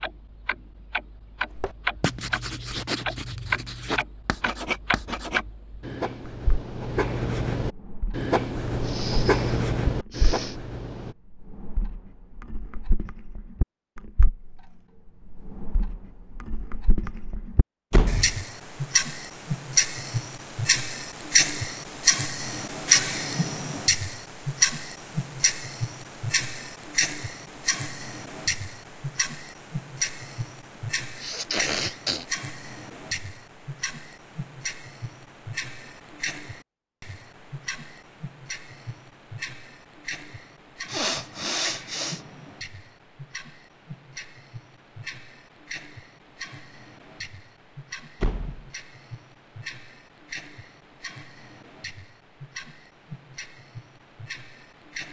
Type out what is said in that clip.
(no speech)